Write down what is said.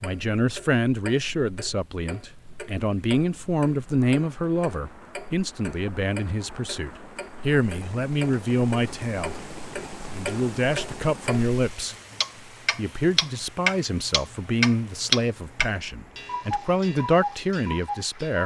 My generous friend reassured the suppliant, and on being informed of the name of her lover, instantly abandoned his pursuit. "Hear me, let me reveal my tale, and you will dash the cup from your lips." He appeared to despise himself for being the slave of passion, and quelling the dark tyranny of despair,